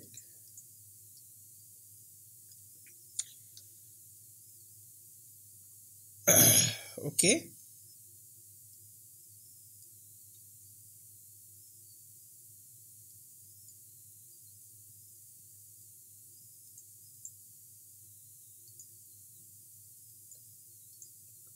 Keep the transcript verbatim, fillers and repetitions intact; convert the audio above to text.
Okay.